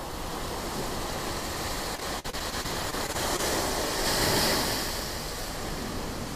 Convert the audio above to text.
(no speech)